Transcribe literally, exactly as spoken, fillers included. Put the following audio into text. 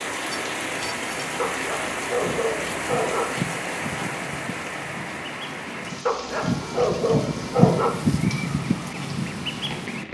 (no speech)